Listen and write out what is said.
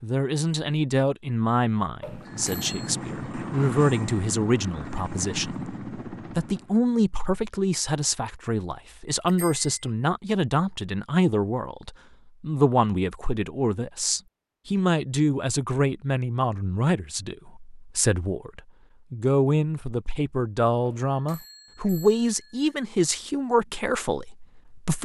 "There isn't any doubt in my mind," said Shakespeare, reverting to his original proposition, "that the only perfectly satisfactory life is under a system not yet adopted in either world, the one we have quitted or this." "He might do as a great many modern writers do," said Ward. "Go in for the paper doll drama." "Who weighs even his humor carefully.